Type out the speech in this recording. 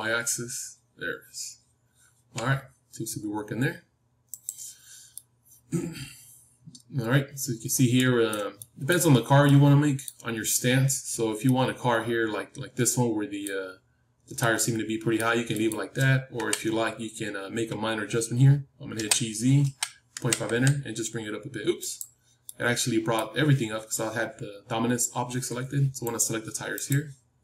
y-axis. There it is. All right, seems to be working there. All right, so you can see here, depends on the car you want to make on your stance. So if you want a car here like this one where the tires seem to be pretty high, you can leave it like that. Or if you like, you can make a minor adjustment here. I'm going to hit GZ, 0.5 enter, and just bring it up a bit. Oops. It actually brought everything up because I had the dominance object selected. So when I select the tires here,